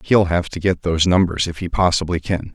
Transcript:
he'll have to get those numbers if he possibly can.